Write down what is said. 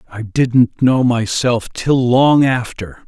I didn't know myself till long after.